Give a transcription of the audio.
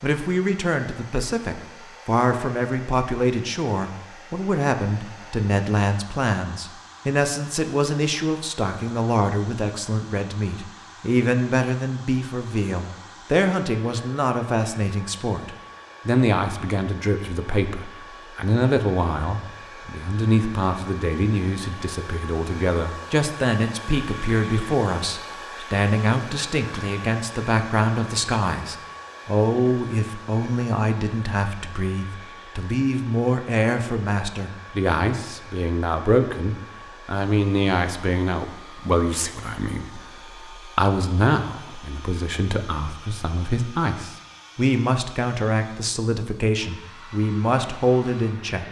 But if we return to the Pacific, far from every populated shore, what would happen to Ned Land's plans? In essence, it was an issue of stocking the larder with excellent red meat, even better than beef or veal. Their hunting was not a fascinating sport. Then the ice began to drip through the paper, and in a little while, the underneath part of the Daily News had disappeared altogether. Just then its peak appeared before us, standing out distinctly against the background of the skies. Oh, if only I didn't have to breathe, to leave more air for Master. The ice being now broken, the ice being now, well, you see what I mean. I was now in a position to ask for some of his ice. We must counteract the solidification. We must hold it in check.